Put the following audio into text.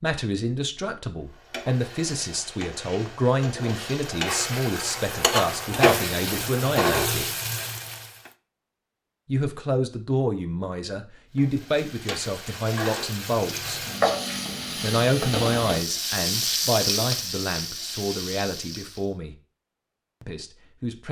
Matter is indestructible, and the physicists, we are told, grind to infinity the smallest speck of dust without being able to annihilate it. You have closed the door, you miser. You debate with yourself behind locks and bolts. Then I opened my eyes and, by the light of the lamp, saw the reality before me. Whose